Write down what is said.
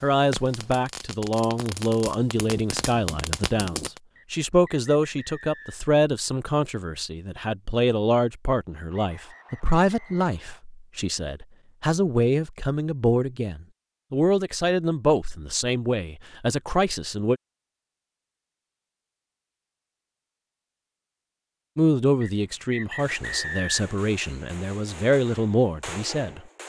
Her eyes went back to the long, low, undulating skyline of the Downs. She spoke as though she took up the thread of some controversy that had played a large part in her life. "The private life," she said, "has a way of coming aboard again." The world excited them both in the same way, as a crisis in which smoothed over the extreme harshness of their separation, and there was very little more to be said.